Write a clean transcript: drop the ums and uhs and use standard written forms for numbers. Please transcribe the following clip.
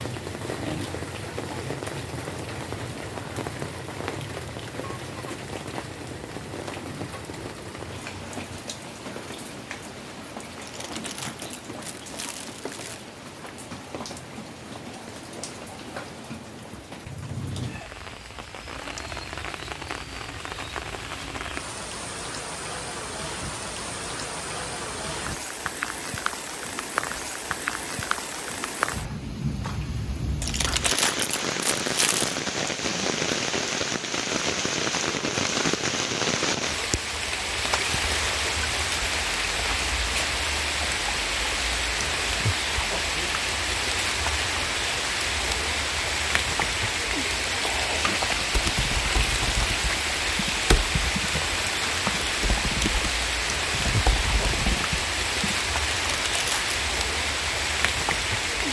(no speech)